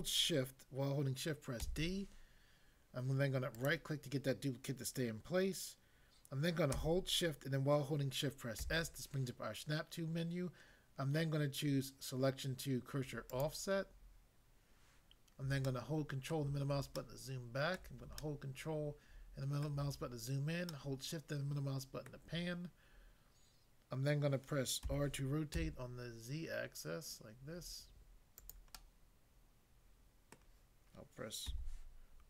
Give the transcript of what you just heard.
Shift while holding Shift, press D. I'm then going to right click to get that duplicate to stay in place. I'm then going to hold Shift, and then while holding Shift, press S. This brings up our Snap to menu. I'm then going to choose Selection to Cursor Offset. I'm then going to hold Control and the middle mouse button to zoom back. I'm going to hold Control and the middle mouse button to zoom in. Hold Shift and the middle mouse button to pan. I'm then going to press R to rotate on the Z axis like this. I'll press